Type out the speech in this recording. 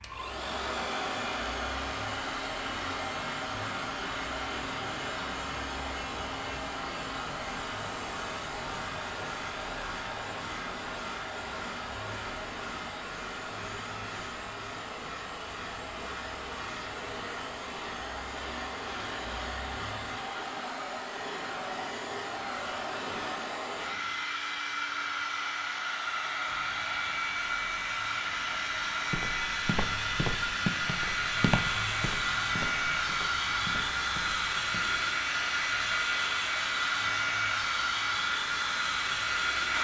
(no speech)